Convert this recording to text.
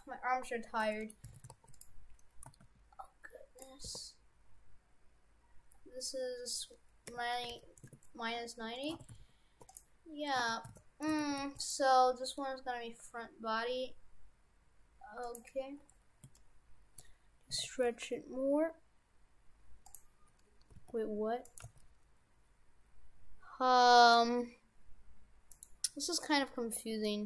My arms are tired. Oh goodness. This is minus 90. Yeah. So this one is gonna be front body. Okay. Stretch it more. Wait, what? This is kind of confusing.